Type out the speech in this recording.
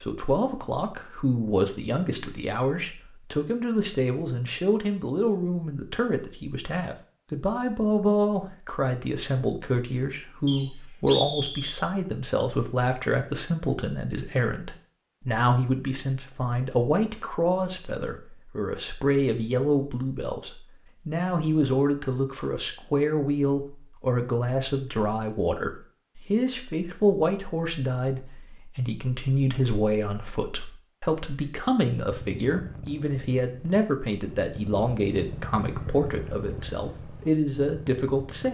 So 12 o'clock, who was the youngest of the hours, took him to the stables and showed him the little room in the turret that he was to have. "Goodbye, Bobo," cried the assembled courtiers, who were almost beside themselves with laughter at the simpleton and his errand. Now he would be sent to find a white crow's feather or a spray of yellow bluebells. Now he was ordered to look for a square wheel or a glass of dry water. His faithful white horse died, and he continued his way on foot, helped becoming a figure, even if he had never painted that elongated comic portrait of himself. It is difficult to say.